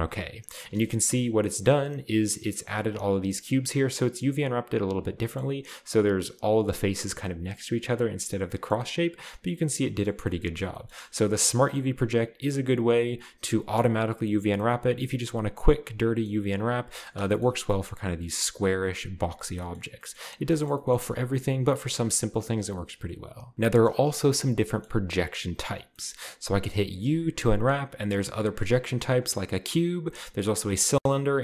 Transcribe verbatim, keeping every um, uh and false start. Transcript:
Okay, and you can see what it's done is it's added all of these cubes here. So it's U V unwrapped it a little bit differently. So there's all of the faces kind of next to each other instead of the cross shape, but you can see it did a pretty good job. So the Smart U V Project is a good way to automatically U V unwrap it if you just want a quick, dirty U V unwrap uh, that works well for kind of these squarish, boxy objects. It doesn't work well for everything, but for some simple things, it works pretty well. Now, there are also some different projection types. So I could hit U to unwrap, and there's other projection types like a cube. There's also a cylinder